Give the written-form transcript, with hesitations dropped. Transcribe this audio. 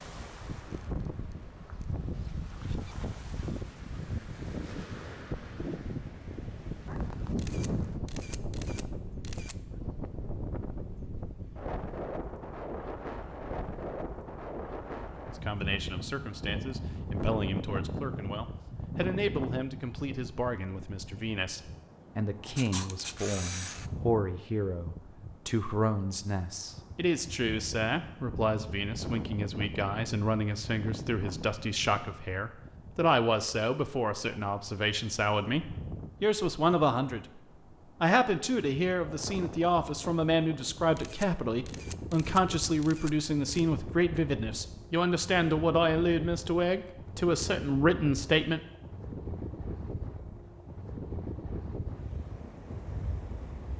Combination of circumstances impelling him towards Clerkenwell had enabled him to complete his bargain with Mr. Venus. And the king was born, hoary hero, to Hrone's Ness. It is true, sir, replies Venus, winking his weak eyes and running his fingers through his dusty shock of hair, that I was so before a certain observation soured me. Yours was one of 100. I happened, too, to hear of the scene at the office from a man who described it capitally, unconsciously reproducing the scene with great vividness. You understand to what I allude, Mr. Wegg? To a certain written statement?